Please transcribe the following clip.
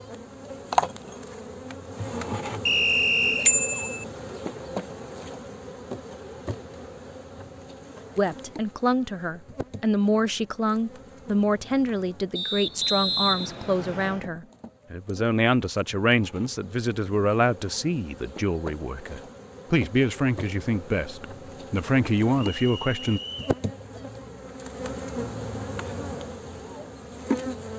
wept and clung to her, and the more she clung, the more tenderly did the great strong arms close around her. It was only under such arrangements that visitors were allowed to see the jewelry worker. Please be as frank as you think best. The franker you are, the fewer questions.